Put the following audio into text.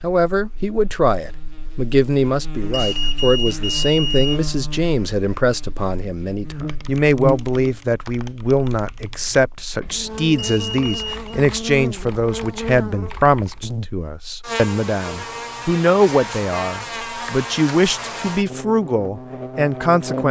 However, he would try it. McGivney must be right, for it was the same thing Mrs. James had impressed upon him many times. You may well believe that we will not accept such steeds as these in exchange for those which had been promised to us, said Madame, who know what they are, but you wished to be frugal, and consequently